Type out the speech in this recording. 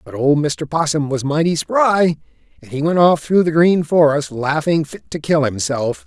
But old Mr. Possum was mighty spry, and he went off through the Green Forest laughing fit to kill himself.